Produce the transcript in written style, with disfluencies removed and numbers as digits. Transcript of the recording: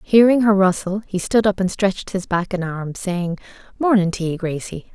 Hearing her rustle, he stood up and stretched his back and arms, saying, "Mornin' to ye, Gracie."